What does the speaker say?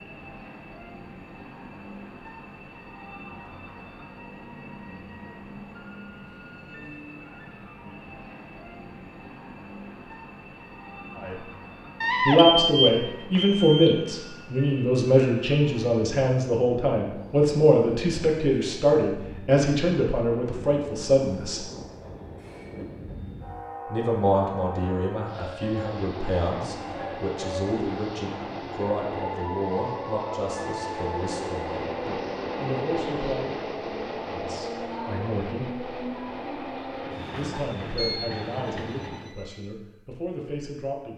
He lapsed away, even for minutes, ringing those measured changes on his hands the whole time. Once more, the two spectators started as he turned upon her with a frightful suddenness. Never mind, my dear Emma, a few £100, which is all the rigid gripe of the law, not justice, can restore me. And the voice replied, "Yes, I know it." This time, the pair of haggard eyes had looked at the questioner before the face had dropped